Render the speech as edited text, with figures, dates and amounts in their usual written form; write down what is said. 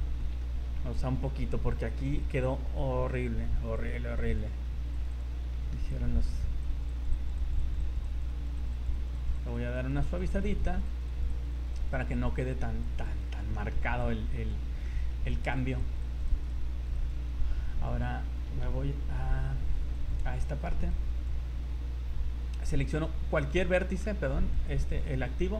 O sea, un poquito, porque aquí quedó horrible, horrible, horrible. Hicieron los... Le voy a dar una suavizadita para que no quede tan marcado el cambio. Ahora me voy a esta parte. Selecciono cualquier vértice, perdón, el activo,